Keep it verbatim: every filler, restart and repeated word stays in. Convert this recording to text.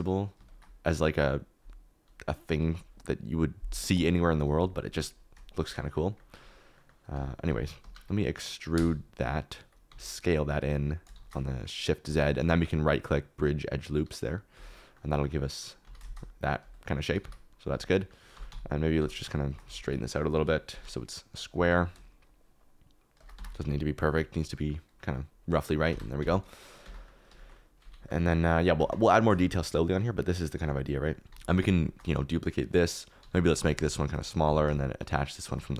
as like a a thing that you would see anywhere in the world, but it just looks kind of cool. Uh, anyways, let me extrude that, scale that in on the Shift Z, and then we can right click bridge edge loops there, and that'll give us that kind of shape. So that's good. And maybe let's just kind of straighten this out a little bit so it's a square. Doesn't need to be perfect, needs to be kind of roughly right, and there we go. And then uh, yeah, we'll we'll add more detail slowly on here, but this is the kind of idea, right? And we can, you know, duplicate this. Maybe let's make this one kind of smaller and then attach this one from the